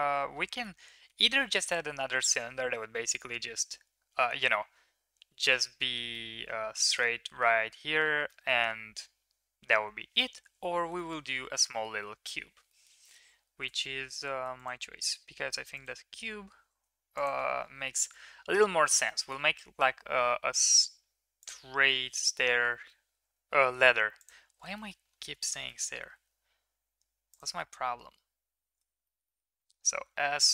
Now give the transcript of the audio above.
we can either just add another cylinder that would basically just, you know, just be straight right here, and that would be it, or we will do a small little cube, which is my choice, because I think that cube makes a little more sense. We'll make like a straight stair ladder. Why am I keep saying stair? What's my problem? So S